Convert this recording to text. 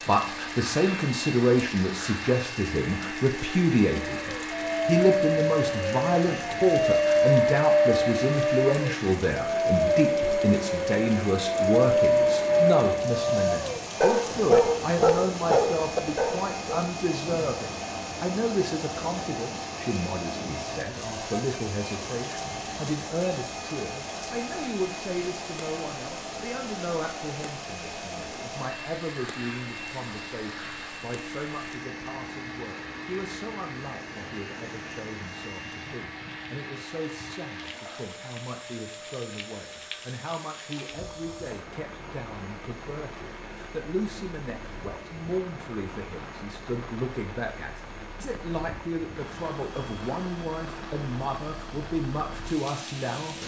But the same consideration that suggested him repudiated him. He lived in the most violent quarter, and doubtless was influential there, and deep in its dangerous workings. No, Miss Manette. All through it I have known myself to be quite undeserving. I know this as a confidence," she modestly said, after a little hesitation, and in earnest tears. "I know you will say this to no one else. Be under no apprehension, Miss Manette, of my ever resuming this conversation by so much as a passing word. He was so unlike what he had ever shown himself to be, and it was so sad to think how much he had thrown away, and how much he every day kept down and perverted, that Lucie Manette wept mournfully for him as he stood looking back at her. Is it likely that the trouble of one wife and mother would be much to us now?